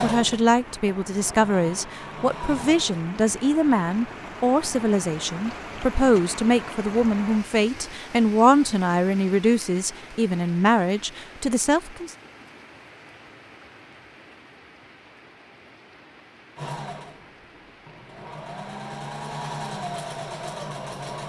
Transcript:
What I should like to be able to discover is, what provision does either man or civilization propose to make for the woman whom fate and wanton irony reduces, even in marriage, to the